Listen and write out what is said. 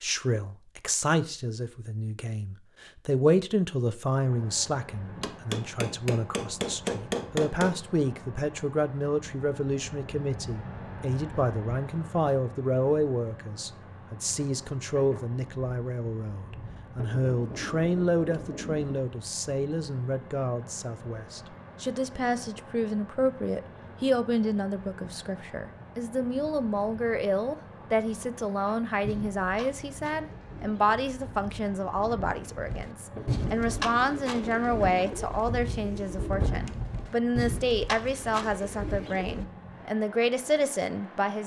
shrill, excited as if with a new game. They waited until the firing slackened and then tried to run across the street. For the past week, the Petrograd Military Revolutionary Committee, aided by the rank and file of the railway workers, had seized control of the Nikolai Railroad and hurled trainload after trainload of sailors and Red Guards southwest. Should this passage prove inappropriate, he opened another book of scripture. Is the mule Mulgar ill, that he sits alone hiding his eyes, he said, embodies the functions of all the body's organs, and responds in a general way to all their changes of fortune. But in the state, every cell has a separate brain, and the greatest citizen, by his